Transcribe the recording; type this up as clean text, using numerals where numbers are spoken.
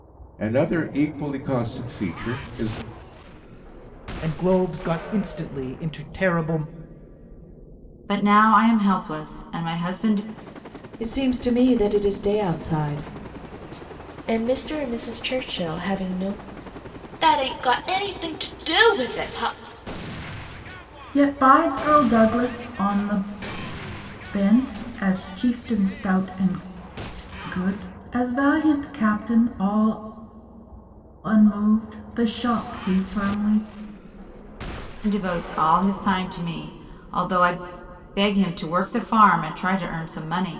Another equally constant feature is... And globes got instantly into terrible... But now I am helpless, and my husband... It seems to me that it is day outside. And Mr. and Mrs. Churchill having no... That ain't got anything to do with it, huh? Yet bides Earl Douglas on the bent as chieftain stout and good, as valiant captain all unmoved, the shock he firmly... He devotes all his time to me, although I beg him to work the farm and try to earn some money.